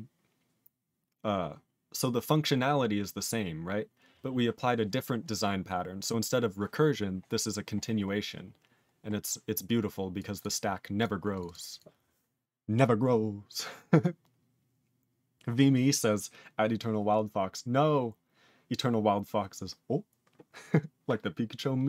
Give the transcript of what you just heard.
So the functionality is the same, right? But we applied a different design pattern. So instead of recursion, this is a continuation. And it's beautiful because the stack never grows. Never grows. Vimi says, add Eternal Wild Fox. No! Eternal Wild Fox says, oh! Like the Pikachu